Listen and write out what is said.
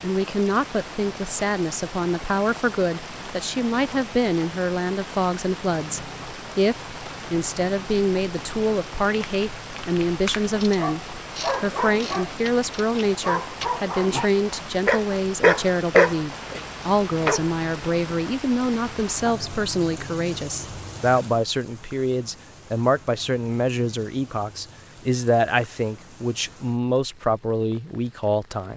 and we cannot but think with sadness upon the power for good that she might have been in her land of fogs and floods, if, instead of being made the tool of party hate and the ambitions of men, her frank and fearless girl nature had been trained to gentle ways and charitable deeds. All girls admire bravery, even though not themselves personally courageous. Out by certain periods and marked by certain measures or epochs is that, I think, which most properly we call time.